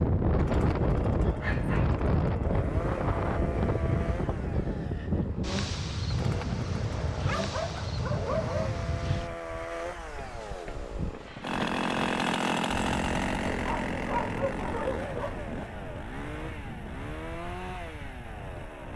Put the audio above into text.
(no speech)